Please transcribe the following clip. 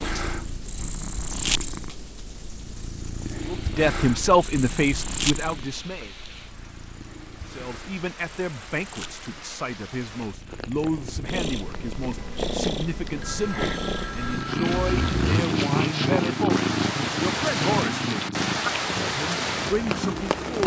Looked death himself in the face without dismay. Themselves even at their banquets to the sight of his most loathsome handiwork, his most significant symbol, and enjoy their wine better for it. Your friend Horace did. Let him bring something full